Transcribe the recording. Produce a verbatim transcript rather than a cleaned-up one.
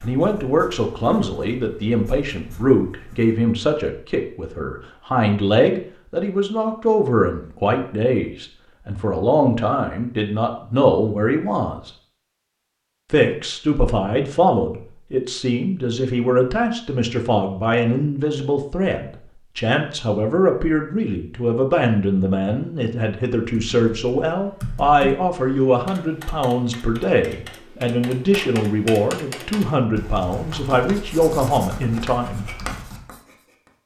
And he went to work so clumsily that the impatient brute gave him such a kick with her hind leg that he was knocked over and quite dazed, and for a long time did not know where he was. Fix, stupefied, followed. It seemed as if he were attached to Mister Fogg by an invisible thread. Chance, however, appeared really to have abandoned the man it had hitherto served so well. "I offer you a hundred pounds per day, and an additional reward of two hundred pounds if I reach Yokohama in time."